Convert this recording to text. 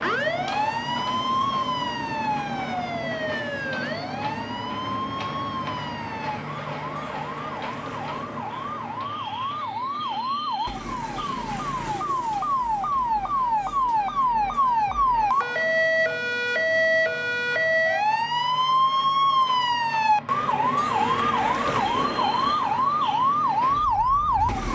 (no speech)